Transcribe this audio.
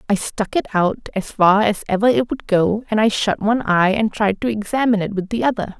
I stuck it out as far as ever it would go, and I shut one eye and tried to examine it with the other.